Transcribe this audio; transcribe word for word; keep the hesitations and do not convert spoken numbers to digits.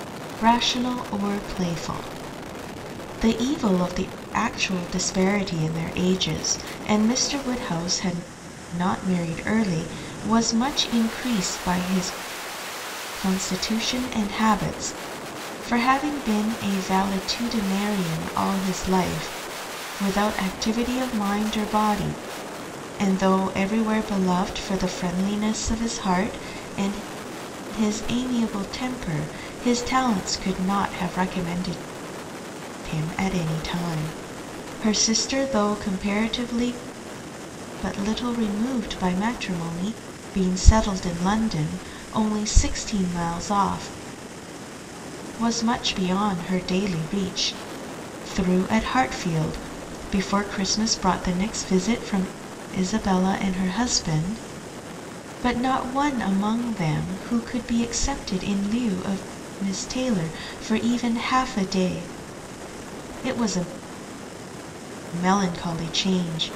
rational or playful. The evil of the actual disparity in their ages, and Mister Woodhouse had not married early, was much increased by his constitution and habits, for having been a valetudinarian all his life, without activity of mind or body, and though everywhere beloved for the friendliness of his heart and his amiable temper, his talents could not have recommended him at any time. Her sister, though comparatively but little removed by matrimony, being settled in London, only sixteen miles off, was much beyond her daily reach. Through at Hartfield, before Christmas brought the next visit from Isabella and her husband, but not one among them who could be accepted in lieu of Miss Taylor for even half a day. It was a melancholy change,